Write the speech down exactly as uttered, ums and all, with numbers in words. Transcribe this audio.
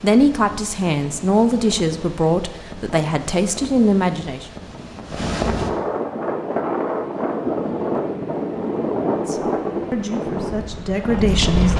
Then he clapped his hands, and all the dishes were brought that they had tasted in imagination. For such degradation is